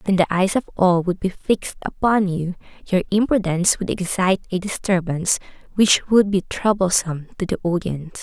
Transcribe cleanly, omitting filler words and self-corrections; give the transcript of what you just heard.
then the eyes of all would be fixed upon you. Your imprudence would excite a disturbance which would be troublesome to the audience.